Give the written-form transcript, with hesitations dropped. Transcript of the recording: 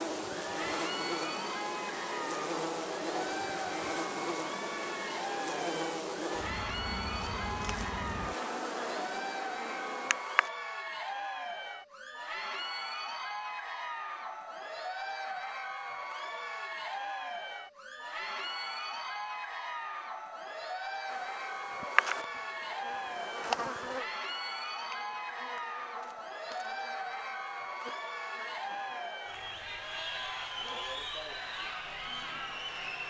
(no speech)